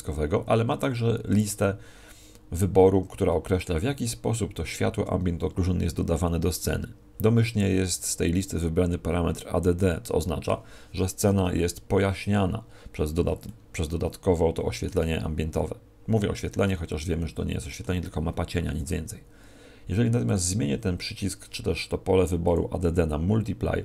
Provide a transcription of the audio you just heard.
ale ma także listę wyboru, która określa, w jaki sposób to światło ambient occlusion jest dodawane do sceny. Domyślnie jest z tej listy wybrany parametr ADD, co oznacza, że scena jest pojaśniana przez dodatkowo to oświetlenie ambientowe. Mówię oświetlenie, chociaż wiemy, że to nie jest oświetlenie, tylko mapa cienia, nic więcej. Jeżeli natomiast zmienię ten przycisk, czy też to pole wyboru ADD na Multiply